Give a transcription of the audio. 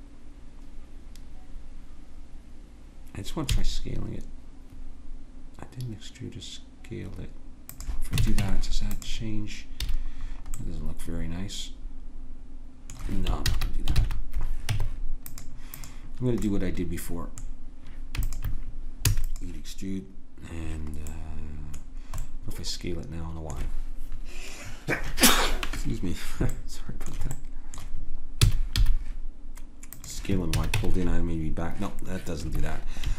I just want to try scaling it. I didn't extrude to scale it. If I do that, does that change? It doesn't look very nice. No, I'm not going to do that. I'm going to do what I did before. Extrude, and if I scale it now on the Y. Excuse me. Sorry about that. Scale and Y pulled in, I may be back. No, that doesn't do that.